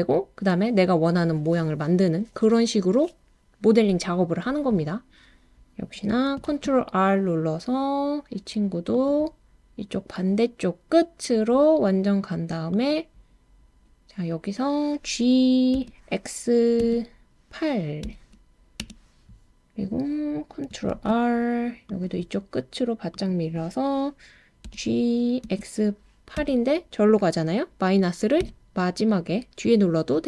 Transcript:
되고 그 다음에 내가 원하는 모양을 만드는 그런 식으로 모델링 작업을 하는 겁니다. 역시나 Ctrl R 눌러서 이 친구도 이쪽 반대쪽 끝으로 완전 간 다음에 자 여기서 GX8 그리고 Ctrl R 여기도 이쪽 끝으로 바짝 밀어서 GX8인데 절로 가잖아요. 마이너스를 마지막에 뒤에 눌러도